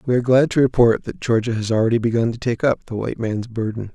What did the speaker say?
We are glad to report that Georgia has already begun to take up the white man's burden.